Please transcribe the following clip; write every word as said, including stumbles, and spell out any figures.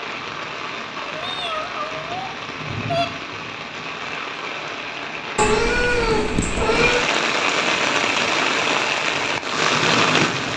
(no speech)